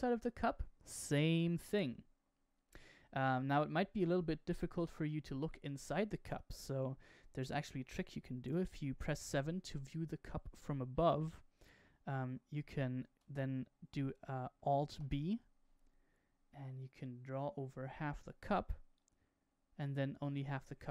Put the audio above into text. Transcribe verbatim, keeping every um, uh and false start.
side of the cup, same thing. Um, now it might be a little bit difficult for you to look inside the cup, so there's actually a trick you can do. If you press seven to view the cup from above, um, you can then do uh, Alt B, and you can draw over half the cup, and then only half the cup